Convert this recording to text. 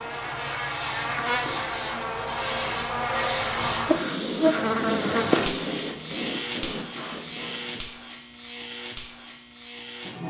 (no speech)